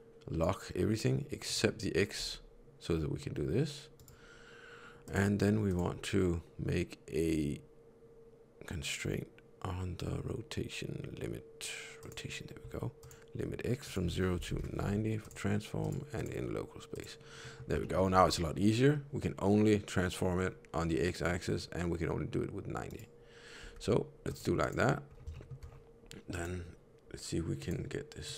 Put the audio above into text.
lock everything except the X so that we can do this. And then we want to make a constraint on the rotation limit. Rotation, there we go. Limit X from 0 to 90 for transform and in local space. There we go. Now it's a lot easier. We can only transform it on the X axis and we can only do it with 90. So let's do like that. Then let's see if we can get this